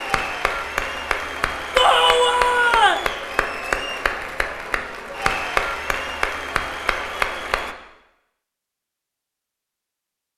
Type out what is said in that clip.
(no speech)